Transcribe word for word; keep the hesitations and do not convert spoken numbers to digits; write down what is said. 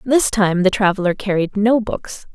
This time the traveler carried no books,